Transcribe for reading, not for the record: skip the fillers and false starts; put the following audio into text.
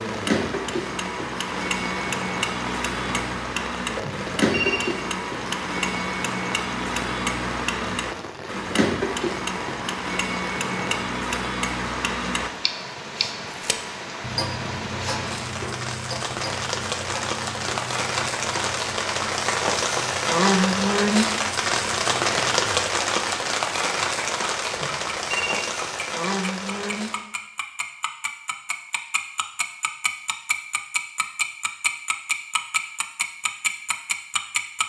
(no speech)